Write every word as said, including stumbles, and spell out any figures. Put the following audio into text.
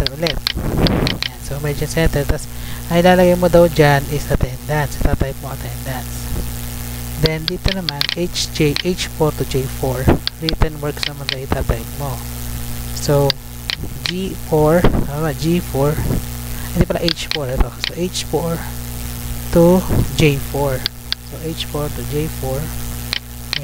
center ulit. Ayan. So merge and center. Tapos ay lalagay mo daw dyan is attendance. Tatype mo attendance. Then dito naman H J, H four to J four. Written works naman na itatype mo. So G four, tama, G four. Hindi pala H four ito. So H four to J four. So H four to J four.